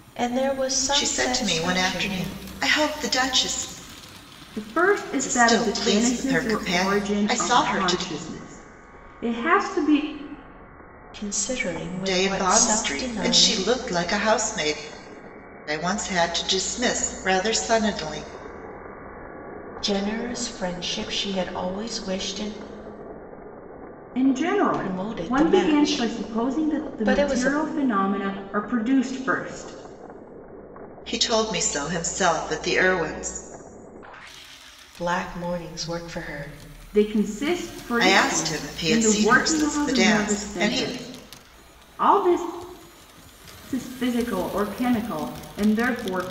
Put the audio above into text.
And there was some She said to me one afternoon, I hope the Duchess... The first is that of the genesis or origin of consciousness. It has to be... Considering Day of Bond Street, and she looked like a housemaid I once had to dismiss rather suddenly. Generous friendship she had always wished in general, one begins by supposing that the material phenomena are produced first. He told me so himself at the Irwins. Black mornings work for her. They consist, for I asked him if he had seen her since the dance, and he... All this is physical or chemical, and therefore